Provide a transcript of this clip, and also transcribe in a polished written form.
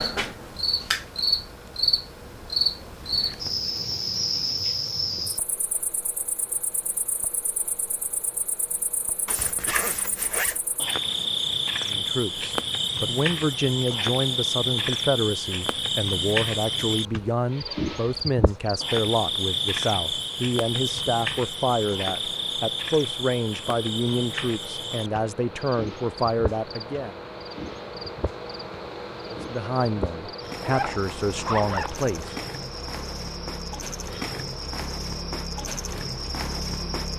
Troops. But when Virginia joined the Southern Confederacy and the war had actually begun, both men cast their lot with the South. He and his staff were fired at close range by the Union troops, and as they turned, were fired at again. Behind them, capture so strong a place.